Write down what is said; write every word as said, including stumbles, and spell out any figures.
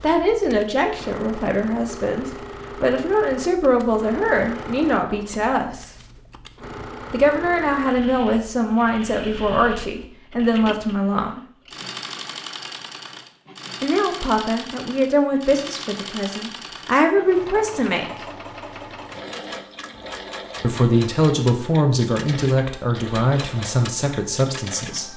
That is an objection, replied her husband, but if not insuperable to her, need not be to us. The governor now had a meal with some wine set before Archie, and then left him alone. And now, Papa, that we are done with business for the present, I have a request to make. For the intelligible forms of our intellect are derived from some separate substances.